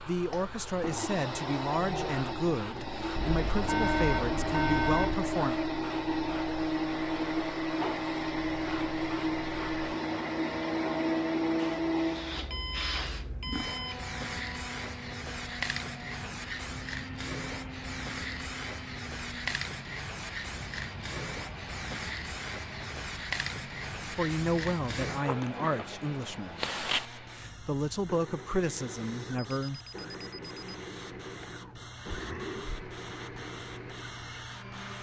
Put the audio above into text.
The orchestra is said to be large and good, and my principal favorites can be well performed. For you know well that I am an arch Englishman. The little book of criticism never...